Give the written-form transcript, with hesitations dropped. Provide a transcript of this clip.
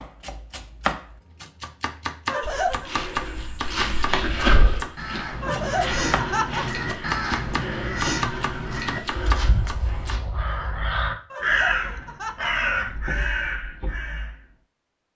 (no speech)